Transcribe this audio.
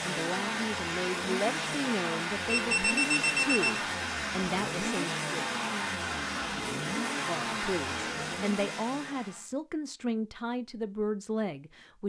and the ladies and maids let it be known that they were pretties too, and that was pretty. And they all had a silken string tied to the bird's leg, which